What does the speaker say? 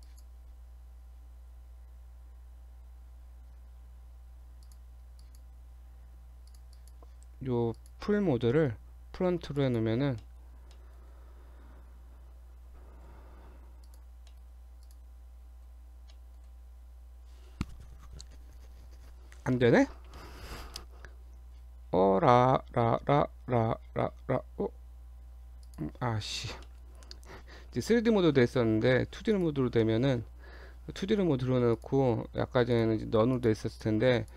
요 풀 모드를 프론트로 해놓으면은 안되네? 아씨, 이제 3D 모드로 됐었는데 2D 모드로 되면은 2D 모드로 넣고 아까 전에는 이제 넌으로 됐었을 텐데